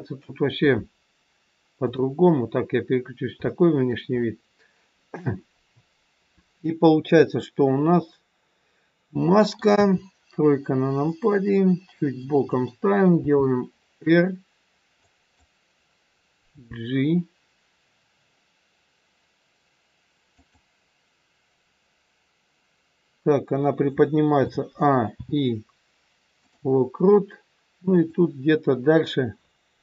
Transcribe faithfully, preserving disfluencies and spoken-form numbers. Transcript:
Тут вообще по-другому. Так, я переключусь в такой внешний вид. И получается, что у нас маска, тройка на нампаде, чуть боком ставим, делаем R, G, так, она приподнимается А и локрут, ну и тут где-то дальше